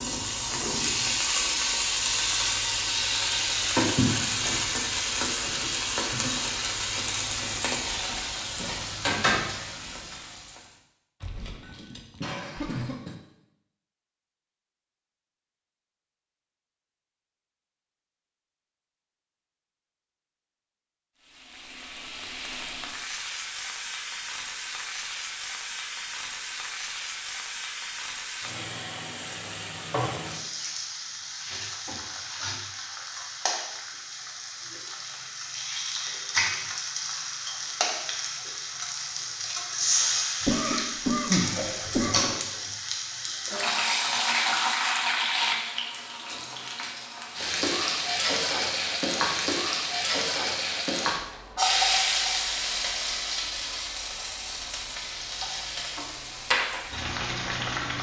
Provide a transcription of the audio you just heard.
(no speech)